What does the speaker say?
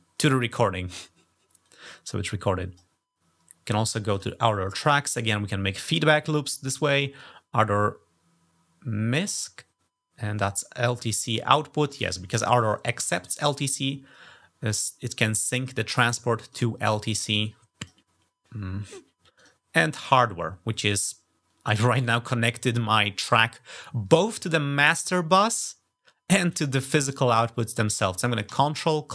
to the recording. So it's recorded. You can also go to other tracks. Again, we can make feedback loops this way. Other MISC, and that's LTC output. Yes, because Ardor accepts LTC, it can sync the transport to LTC. And hardware, which is, I've right now connected my track both to the master bus and to the physical outputs themselves. I'm going to Control